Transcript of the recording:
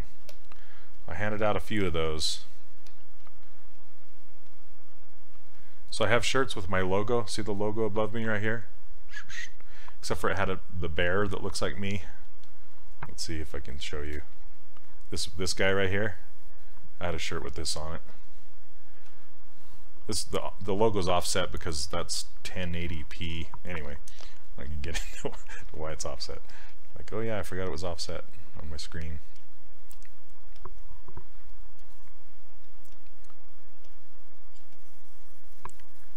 I handed out a few of those. So I have shirts with my logo. See the logo above me right here? Except for it had the bear that looks like me. Let's see if I can show you. This guy right here. I had a shirt with this on it. The logo's offset because that's 1080p. Anyway, I can get into why it's offset. Like, oh yeah, I forgot it was offset on my screen.